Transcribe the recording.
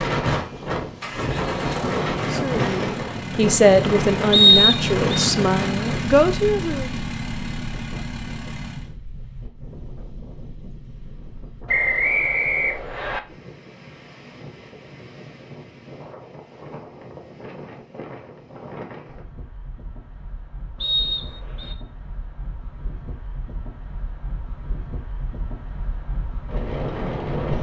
"Certainly," he said with an unnatural smile. "Go to your room."